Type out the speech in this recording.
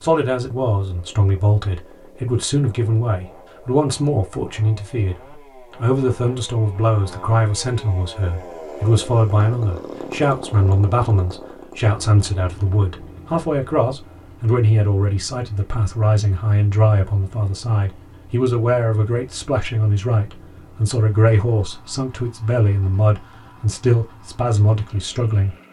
Solid as it was, and strongly bolted, it would soon have given way, but once more fortune interfered. Over the thunderstorm of blows the cry of a sentinel was heard. It was followed by another. Shouts ran along the battlements. Shouts answered out of the wood. Halfway across, and when he had already sighted the path rising high and dry upon the farther side, he was aware of a great splashing on his right, and saw a grey horse sunk to its belly in the mud and still spasmodically struggling.